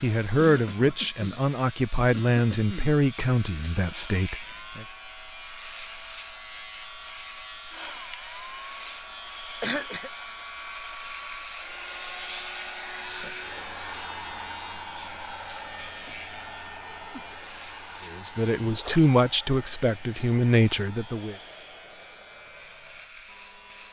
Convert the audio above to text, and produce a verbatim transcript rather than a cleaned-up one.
He had heard of rich and unoccupied lands in Perry County in that state. That it was too much to expect of human nature that the witch